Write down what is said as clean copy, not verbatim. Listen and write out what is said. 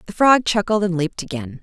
The frog chuckled and leaped again.